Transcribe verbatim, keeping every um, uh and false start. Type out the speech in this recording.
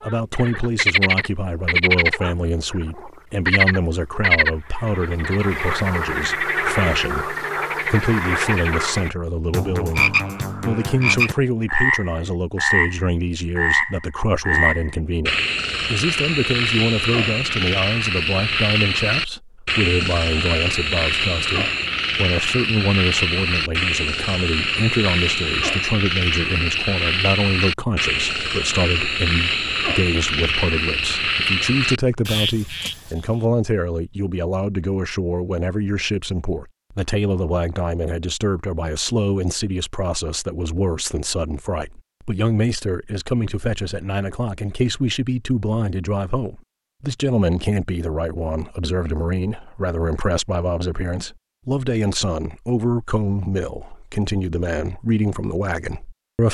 About twenty places were occupied by the royal family and suite, and beyond them was a crowd of powdered and glittered personages, fashion, completely filling the center of the little building. Though the king so frequently patronized the local stage during these years that the crush was not inconvenient. Is this done because you want to throw dust in the eyes of the Black Diamond chaps? With a admiring glance at Bob's costume, when a certain one of the subordinate ladies of the comedy entered on the stage, the trumpet major in his corner not only looked conscious, but started engaged with parted lips. If you choose to take the bounty and come voluntarily, you'll be allowed to go ashore whenever your ship's in port. The tale of the Black Diamond had disturbed her by a slow, insidious process that was worse than sudden fright. But young Maester is coming to fetch us at nine o'clock in case we should be too blind to drive home. This gentleman can't be the right one, observed a Marine, rather impressed by Bob's appearance. Loveday and Son, Overcombe Mill, continued the man, reading from the wagon.